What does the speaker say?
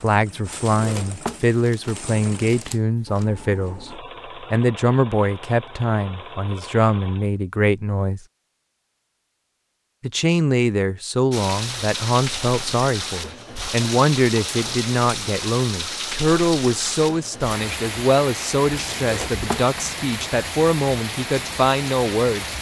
Flags were flying, fiddlers were playing gay tunes on their fiddles, and the drummer boy kept time on his drum and made a great noise. The chain lay there so long that Hans felt sorry for it, and wondered if it did not get lonely. Turtle was so astonished as well as so distressed at the duck's speech that for a moment he could find no words.